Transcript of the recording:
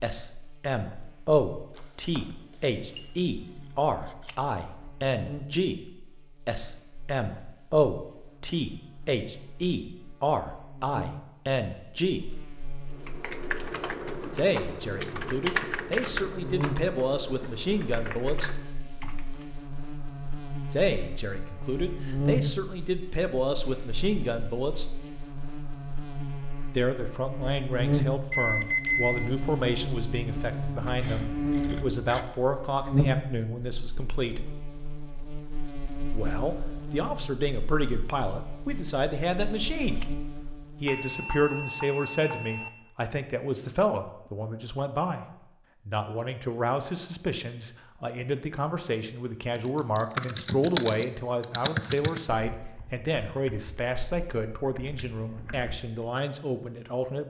S-M-O-T-H-E-R-I-N-G. S-M-O-T-H-E-R-I-N-G. Say, Jerry concluded, they certainly didn't pebble us with machine gun bullets. Say, Jerry concluded, they certainly did pebble us with machine gun bullets. There, their front line ranks held firm while the new formation was being effected behind them. It was about 4 o'clock in the afternoon when this was complete. Well, the officer being a pretty good pilot, we decided to have that machine. He had disappeared when the sailor said to me, "I think that was the fellow, the one that just went by." Not wanting to arouse his suspicions, I ended the conversation with a casual remark and then strolled away until I was out of the sailor's sight, and then hurried as fast as I could toward the engine room. Action. The lines opened at alternate